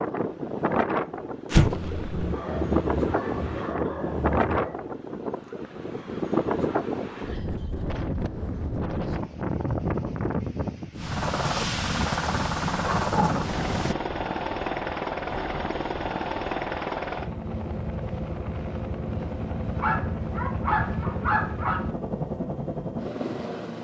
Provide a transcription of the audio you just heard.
(no speech)